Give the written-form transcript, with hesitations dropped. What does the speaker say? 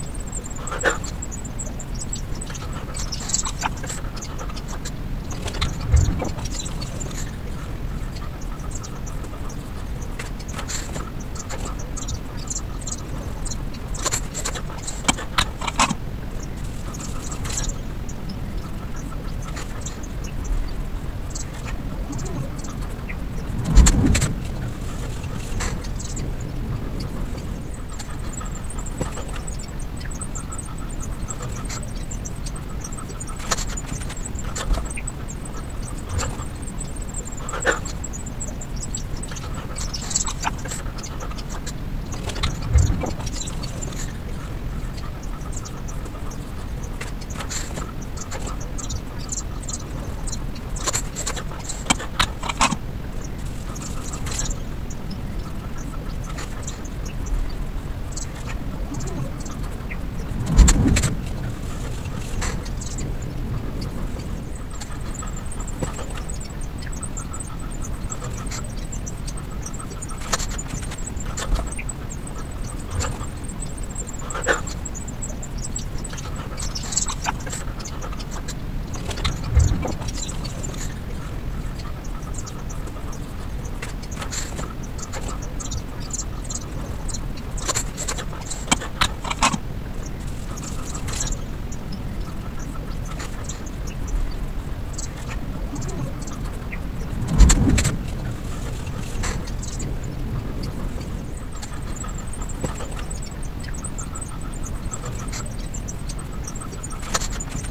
(no speech)